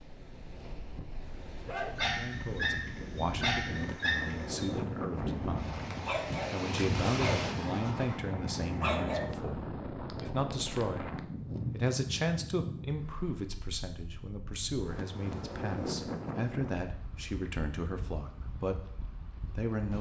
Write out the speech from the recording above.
American poets began washing the wind and laying soothing herbs upon her, and when she had mounted up, the lion thanked her in the same manner as before. If not destroyed, it has a chance to improve its percentage when the pursuer has made its pass. After that she returned to her flock, but they were no